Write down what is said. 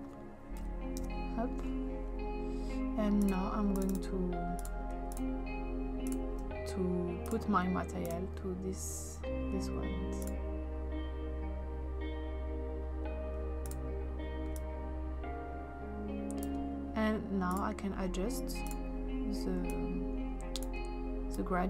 Up. And now I'm going to put my material to this one. And now I can adjust the gradient.